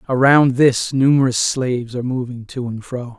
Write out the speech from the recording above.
Around this, numerous slaves are moving to and fro.